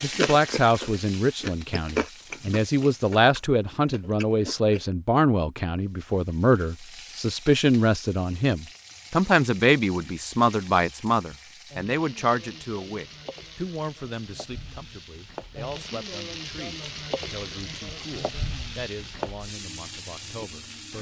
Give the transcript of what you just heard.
Mr. Black's house was in Richland County, and as he was the last who had hunted runaway slaves in Barnwell County before the murder, suspicion rested on him. Sometimes a baby would be smothered by its mother, and they would charge it to a witch. Too warm for them to sleep comfortably, they all slept under trees until it grew too cool, that is, along in the month of October.